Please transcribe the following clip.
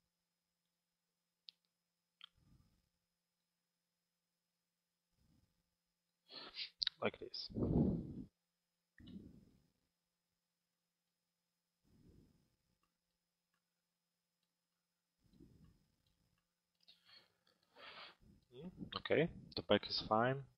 like this. Okay, the back is fine.